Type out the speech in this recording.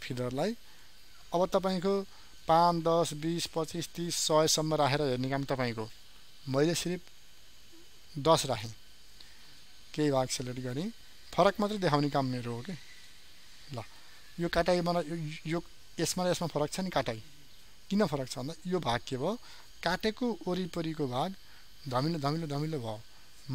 फिडरलाई। अब तपाईको 5 10 20 25 30 100 सम्म राखेर हेर्ने काम तपाईको। मैले सिर्फ 10 राखे, केही भाग सेलेक्ट गरे, फरक मात्र देखाउने काम मेरो हो के। ल यो काटाइ मलाई यो यसमा फरक छ नि काटाइ। किन फरक छ भन्दा यो भाग के भयो, काटेको वरिपरिको भाग धमिलो भयो।